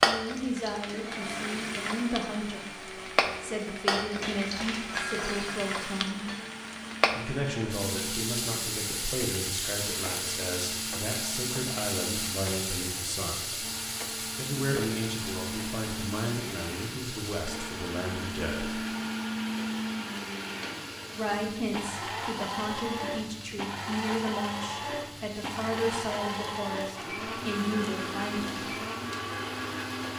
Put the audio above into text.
You desire to see Ram the Hunter, said the figure in a deep, sepulchral tone. In connection with all this, we must not forget that Plato described Atlantis as that sacred island lying beneath the sun. Everywhere in the ancient world we find the mind of man looking to the west for the land of the dead. Ride hence to the haunted beech tree near the marsh, at the farther side of the forest, and you will find it.